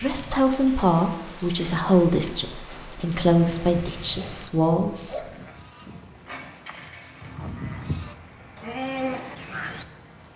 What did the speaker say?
Resthausen Park, which is a whole district, enclosed by ditches, walls,